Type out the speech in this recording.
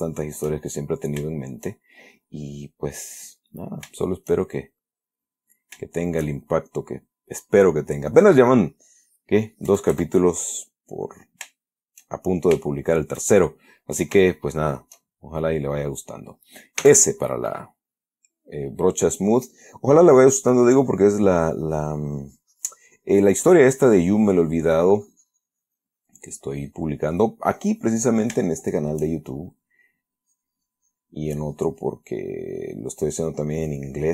tantas historias que siempre he tenido en mente. Y pues nada, solo espero que tenga el impacto que espero que tenga. Apenas llevan, 2 capítulos a punto de publicar el tercero. Así que pues nada, ojalá y le vaya gustando. Ese para la brocha smooth. Ojalá le vaya gustando, digo, porque es la historia esta de Yume el Olvidado que estoy publicando aquí precisamente en este canal de YouTube y en otro porque lo estoy haciendo también en inglés.